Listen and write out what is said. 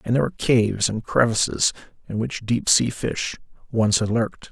and there were caves and crevices in which deep-sea fish once had lurked.